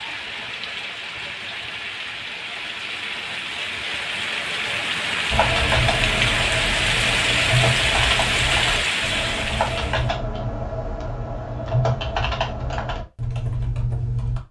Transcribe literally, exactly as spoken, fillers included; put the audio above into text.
(no speech)